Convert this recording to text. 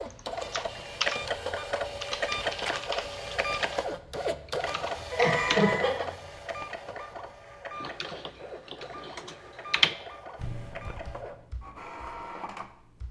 (no speech)